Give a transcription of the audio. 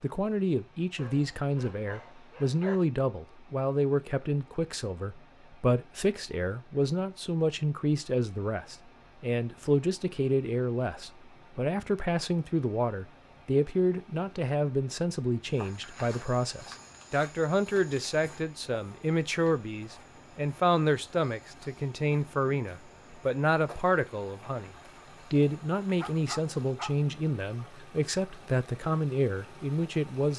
The quantity of each of these kinds of air was nearly doubled while they were kept in quicksilver, but fixed air was not so much increased as the rest, and phlogisticated air less, but after passing through the water, they appeared not to have been sensibly changed by the process. Dr. Hunter dissected some immature bees and found their stomachs to contain farina, but not a particle of honey. Did not make any sensible change in them, except that the common air in which it was